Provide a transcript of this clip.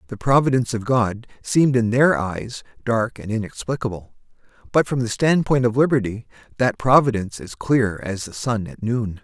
The providence of God seemed in their eyes dark and inexplicable, but from the standpoint of liberty, that providence is clear as the sun at noon.